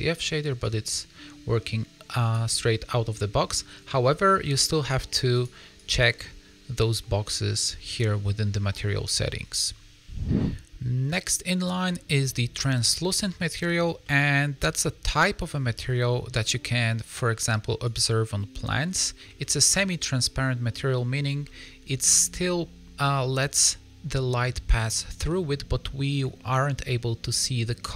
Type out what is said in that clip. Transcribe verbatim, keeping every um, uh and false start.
the F shader, but it's working uh, straight out of the box. However, you still have to check those boxes here within the material settings. Next in line is the translucent material, and that's a type of a material that you can, for example, observe on plants. It's a semi-transparent material, meaning it still uh, lets the light pass through it, but we aren't able to see the color.